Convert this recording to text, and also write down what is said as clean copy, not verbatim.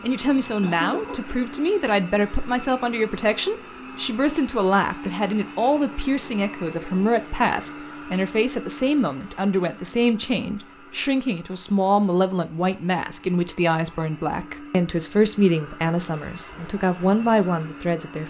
And you tell me so now, to prove to me that I'd better put myself under your protection?" She burst into a laugh that had in it all the piercing echoes of her mirth past, and her face at the same moment underwent the same change, shrinking into a small malevolent white mask in which the eyes burned black. To his first meeting with Anna Summers, and took out one by one the threads of their